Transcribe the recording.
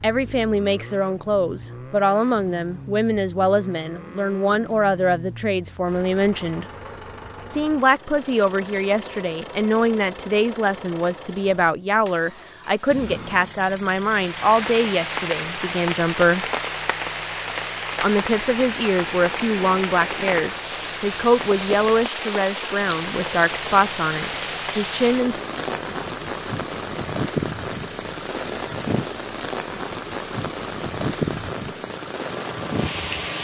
Every family makes their own clothes, but all among them, women as well as men, learn one or other of the trades formerly mentioned. Seeing Black Pussy over here yesterday, and knowing that today's lesson was to be about Yowler, I couldn't get cats out of my mind all day yesterday, began Jumper. On the tips of his ears were a few long black hairs. His coat was yellowish to reddish brown, with dark spots on it. His chin and